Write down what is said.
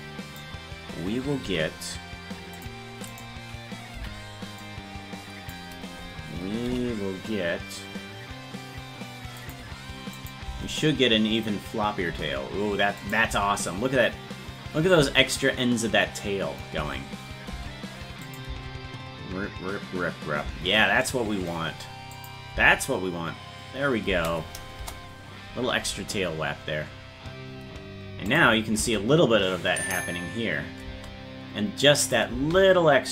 we will get... We should get an even floppier tail. Ooh, that's awesome. Look at that. Look at those extra ends of that tail going. Rip, rip, rip, rip. Yeah, that's what we want. That's what we want. There we go. Little extra tail whap there. And now you can see a little bit of that happening here. And just that little extra